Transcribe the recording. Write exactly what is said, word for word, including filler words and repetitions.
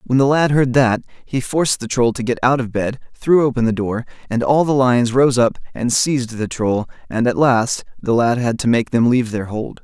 When the lad heard that, he forced the troll to get out of bed, threw open the door, and all the lions rose up and seized the troll, and at last the lad had to make them leave their hold.